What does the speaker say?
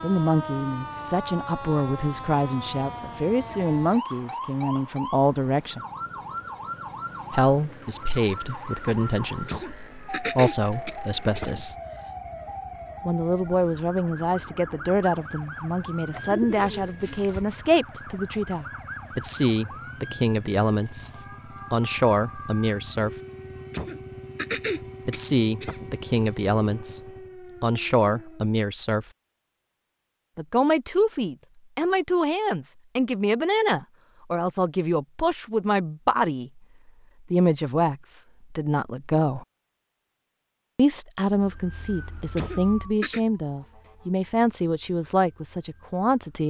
Then the monkey made such an uproar with his cries and shouts that very soon monkeys came running from all directions. Hell is paved with good intentions. Also, asbestos. When the little boy was rubbing his eyes to get the dirt out of them, the monkey made a sudden dash out of the cave and escaped to the treetop. At sea, the king of the elements. On shore, a mere surf. At sea, the king of the elements. On shore, a mere surf. Let go my 2 feet and my 2 hands and give me a banana, or else I'll give you a push with my body. The image of wax did not let go. The least atom of conceit is a thing to be ashamed of. You may fancy what she was like with such a quantity